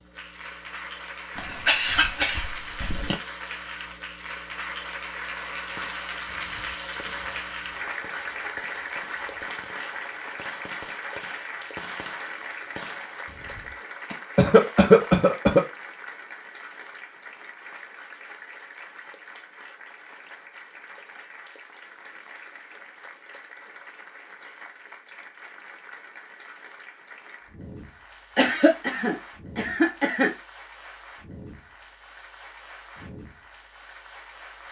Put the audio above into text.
(no speech)